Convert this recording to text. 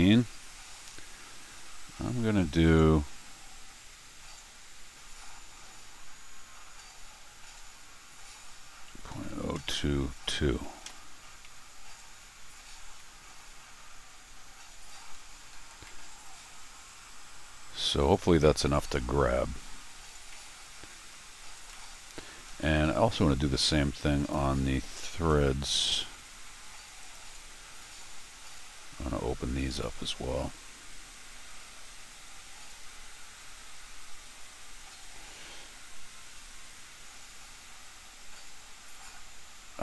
I'm going to do .022. So hopefully that's enough to grab. And I also want to do the same thing on the threads. I'm going to open these up as well.